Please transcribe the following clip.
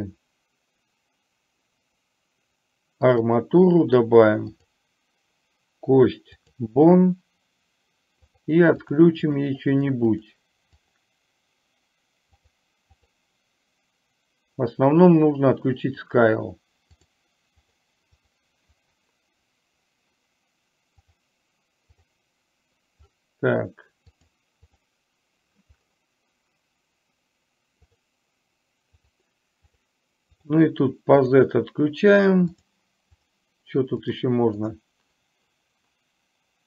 Арматуру добавим, кость бон и отключим ей что-нибудь. В основном нужно отключить скайл. Так. Ну и тут по Z отключаем. Что тут еще можно?